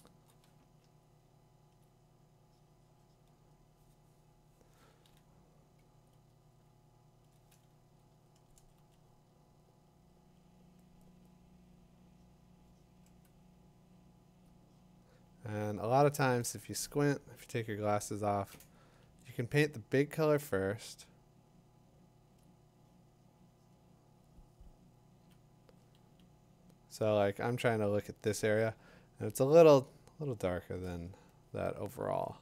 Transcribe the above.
And a lot of times if you squint, if you take your glasses off, you can paint the big color first. So like I'm trying to look at this area and it's a little darker than that overall.